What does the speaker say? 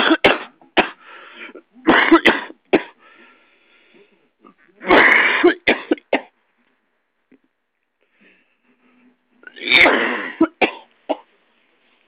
(no speech)